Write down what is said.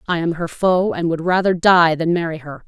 I am her foe and would rather die than marry her.